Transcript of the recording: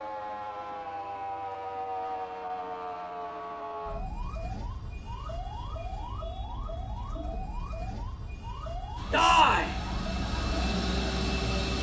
Die!